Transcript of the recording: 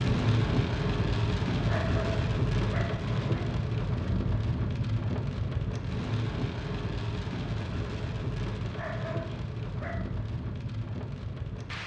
(no speech)